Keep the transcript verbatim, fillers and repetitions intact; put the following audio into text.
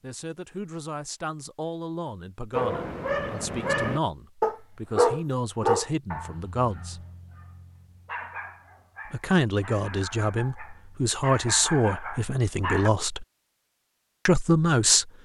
They say that Hoodrazai stands all alone in Pagana and speaks to none because he knows what is hidden from the gods. A kindly god is Jabim, whose heart is sore if anything be lost. Truth the mouse,